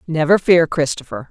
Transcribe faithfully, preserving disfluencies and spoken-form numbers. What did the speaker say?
Never fear, Christopher.